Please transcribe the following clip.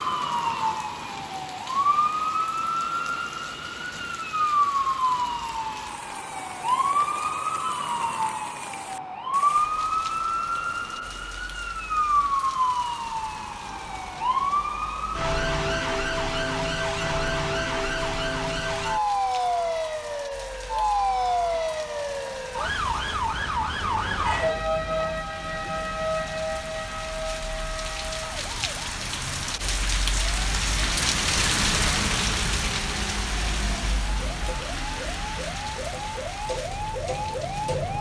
(no speech)